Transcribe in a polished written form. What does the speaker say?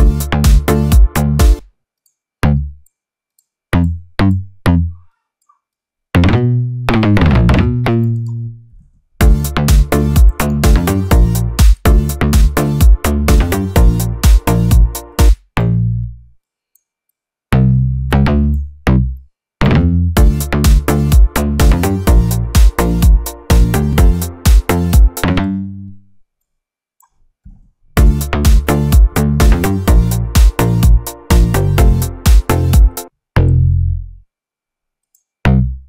(no speech)